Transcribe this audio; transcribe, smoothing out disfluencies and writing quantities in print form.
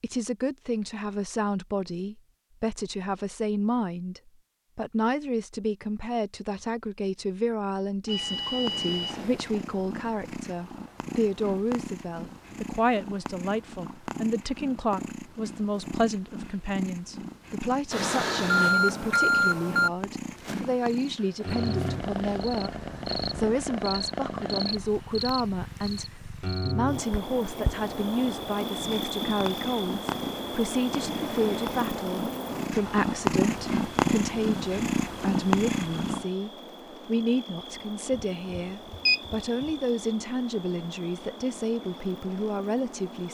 It is a good thing to have a sound body, better to have a sane mind, but neither is to be compared to that aggregate of virile and decent qualities which we call character. Theodore Roosevelt. The quiet was delightful, and the ticking clock was the most pleasant of companions. The plight of such young women is particularly hard, for they are usually dependent upon their work. Sir Isumbras buckled on his awkward armour and, mounting a horse that had been used by the smith to carry coals, proceeded to the field of battle. From accident, contagion, and malignancy, we need not consider here, but only those intangible injuries that disable people who are relatively